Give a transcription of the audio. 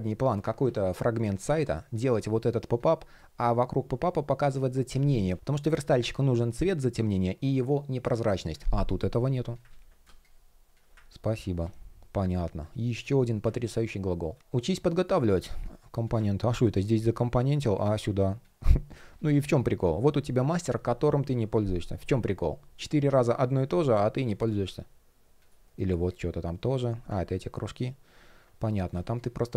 план какой-то фрагмент сайта, делать вот этот попап, а вокруг попапа показывать затемнение, потому что верстальщику нужен цвет затемнения и его непрозрачность, а тут этого нету. Спасибо. Понятно. Еще один потрясающий глагол. Учись подготавливать компоненты. А что это здесь закомпонентил, а сюда? Ну и в чем прикол? Вот у тебя мастер, которым ты не пользуешься. В чем прикол? 4 раза одно и то же, а ты не пользуешься. Или вот что-то там тоже. А, это эти кружки. Понятно. Там ты просто